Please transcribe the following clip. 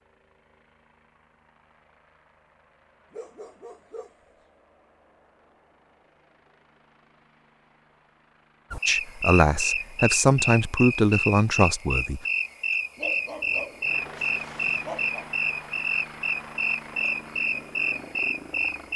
Alas, have sometimes proved a little untrustworthy.